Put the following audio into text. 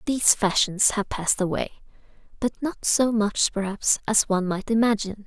These fashions have passed away, but not so much perhaps as one might imagine.